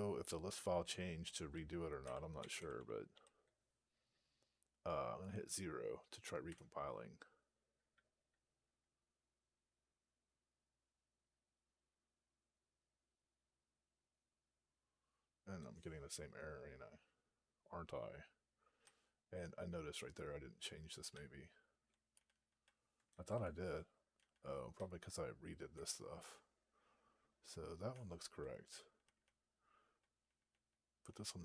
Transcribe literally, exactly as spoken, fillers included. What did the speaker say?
if the list file changed to redo it or not. I'm not sure, but uh, I'm going to hit zero to try recompiling. And I'm getting the same error, ain't I? Aren't I? And I noticed right there I didn't change this maybe. I thought I did. Oh, probably because I redid this stuff. So that one looks correct. Put this on